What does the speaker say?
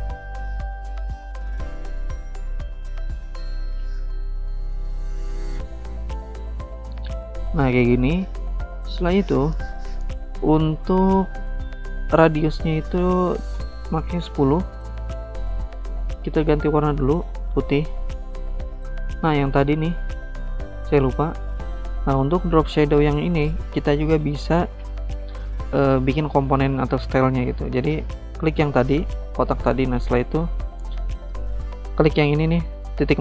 Nah kayak gini. Setelah itu untuk radiusnya itu makin 10, kita ganti warna dulu putih. Nah yang tadi nih saya lupa. Nah untuk drop shadow yang ini kita juga bisa bikin komponen atau stylenya gitu. Jadi klik yang tadi, kotak tadi. Nah setelah itu klik yang ini nih, titik